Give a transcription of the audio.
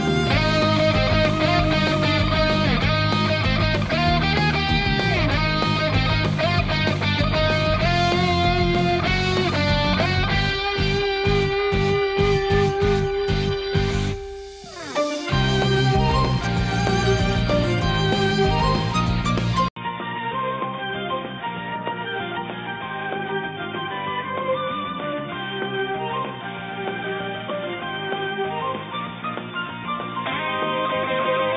(no speech)